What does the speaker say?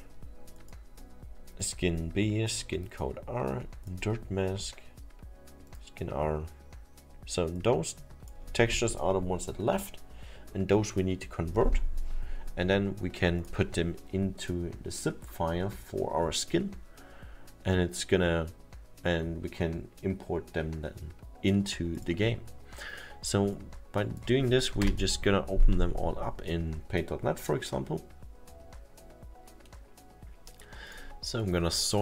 skin B, skin code R, dirt mask, skin R. So those textures are the ones that left, and those we need to convert, and then we can put them into the zip file for our skin, and we can import them then into the game. So by doing this, we're just gonna open them all up in Paint.net, for example. So I'm gonna sort